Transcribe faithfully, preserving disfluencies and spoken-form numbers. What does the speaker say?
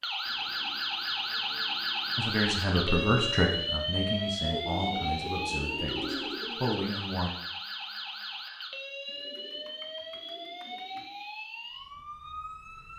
Others have a perverse trick of making me say all kinds of absurd things, totally unwarranted.